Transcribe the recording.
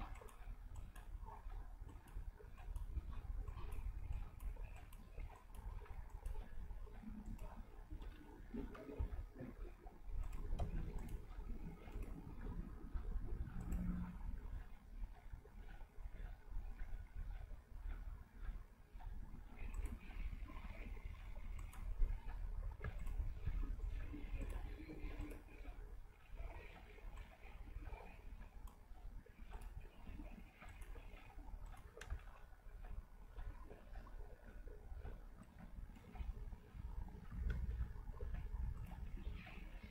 (no speech)